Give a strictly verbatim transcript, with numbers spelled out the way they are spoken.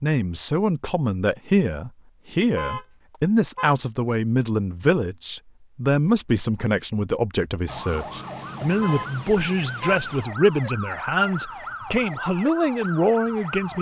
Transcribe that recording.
names so uncommon that here, here, in this out-of-the-way Midland village, there must be some connection with the object of his search. Men with bushes dressed with ribbons in their hands came hallooing and roaring against me